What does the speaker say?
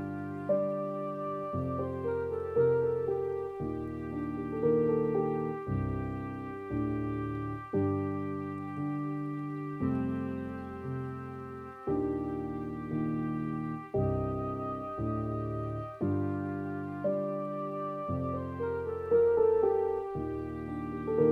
(no speech)